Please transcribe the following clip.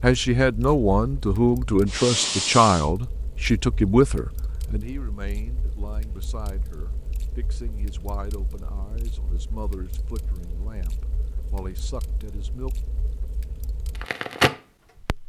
As she had no one to whom to entrust the child, she took him with her, and he remained lying beside her, fixing his wide-open eyes on his mother's flickering lamp while he sucked at his milk.